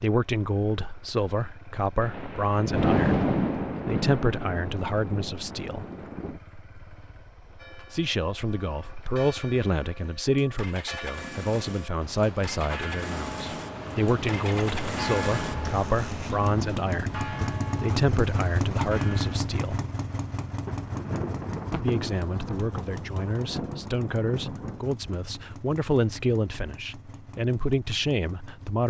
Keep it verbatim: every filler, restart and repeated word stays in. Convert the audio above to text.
They worked in gold, silver, copper, bronze, and iron. They tempered iron to the hardness of steel. Seashells from the Gulf, pearls from the Atlantic, and obsidian from Mexico have also been found side by side in their mounds. They worked in gold, silver, copper, bronze, and iron. They tempered iron to the hardness of steel. Be examined the work of their joiners, stonecutters, goldsmiths, wonderful in skill and finish, and in putting to shame the modern